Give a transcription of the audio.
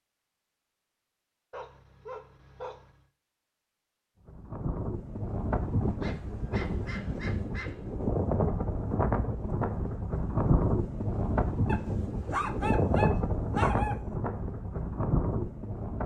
(no speech)